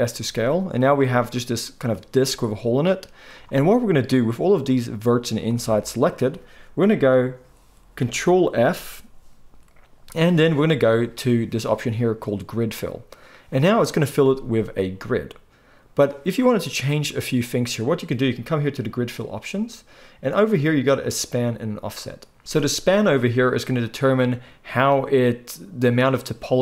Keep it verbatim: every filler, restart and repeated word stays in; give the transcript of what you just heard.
S to scale, and now we have just this kind of disk with a hole in it. And what we're going to do with all of these verts and inside selected, we're going to go Control F, and then we're going to go to this option here called Grid Fill. And now it's going to fill it with a grid. But if you wanted to change a few things here, what you can do, you can come here to the Grid Fill options, and over here you got a span and an offset. So the span over here is going to determine how it, the amount of topology